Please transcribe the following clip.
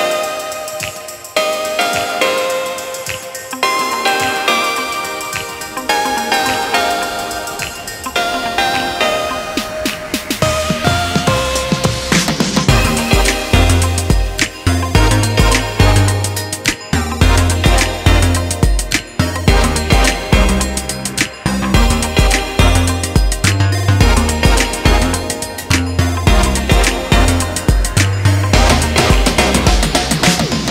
(no speech)